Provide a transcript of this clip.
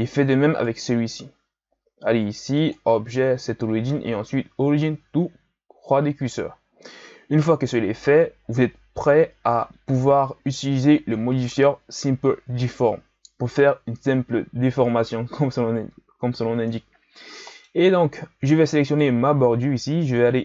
Et fait de même avec celui-ci. Allez ici, objet, set origin et ensuite origin to croix des curseurs. Une fois que cela est fait, vous êtes prêt à pouvoir utiliser le modifier simple deform pour faire une simple déformation comme son nom indique. Et donc, je vais sélectionner ma bordure ici, je vais aller